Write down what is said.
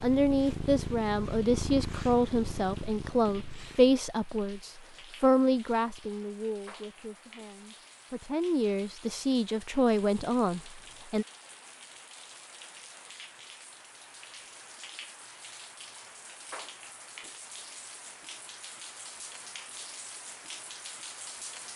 Underneath this ram, Odysseus curled himself and clung, face upwards, firmly grasping the wool with his hands. For 10 years, the siege of Troy went on, and